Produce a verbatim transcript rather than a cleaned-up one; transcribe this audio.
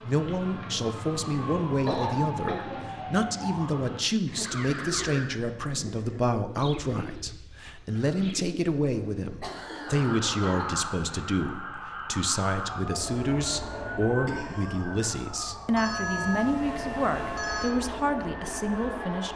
No one shall force me one way or the other, not even though I choose to make the stranger a present of the bow outright, and let him take it away with him. Say which you are disposed to do, to side with the suitors or with Ulysses. And after these many weeks of work, there was hardly a single finished